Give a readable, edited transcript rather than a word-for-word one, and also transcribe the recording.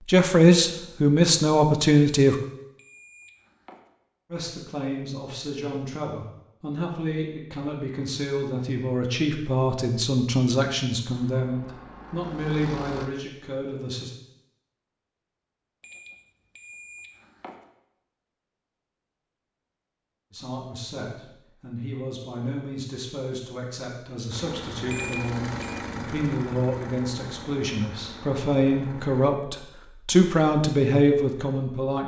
Jeffreys, who missed no opportunity of pressed the claims of Sir John Trevor. Unhappily, it cannot be concealed that he bore a chief part in some transactions condemned not merely by the rigid code of the society, his heart was set, and he was by no means disposed to accept as a substitute for one the penal law against exclusionists, profane, corrupt, too proud to behave with common politeness.